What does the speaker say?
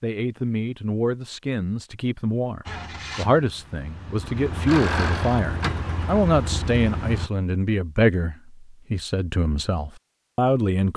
They ate the meat and wore the skins to keep them warm. The hardest thing was to get fuel for the fire. "I will not stay in Iceland and be a beggar," he said to himself. Loudly and